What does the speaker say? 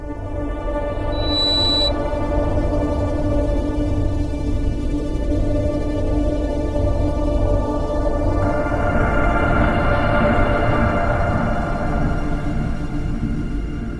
(no speech)